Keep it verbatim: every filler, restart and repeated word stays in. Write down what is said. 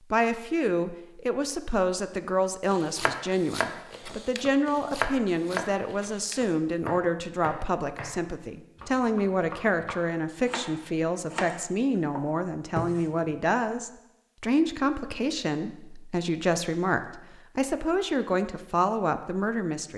By a few, it was supposed that the girl's illness was genuine, but the general opinion was that it was assumed in order to draw public sympathy. Telling me what a character in a fiction feels affects me no more than telling me what he does. Strange complication, as you just remarked. I suppose you're going to follow up the murder mystery.